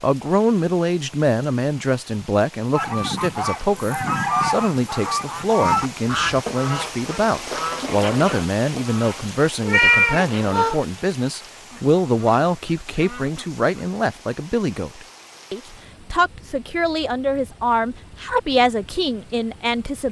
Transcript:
A grown middle-aged man, a man dressed in black and looking as stiff as a poker, suddenly takes the floor and begins shuffling his feet about, while another man, even though conversing with a companion on important business, will the while keep capering to right and left like a billy goat. Tucked securely under his arm, happy as a king in anticipation.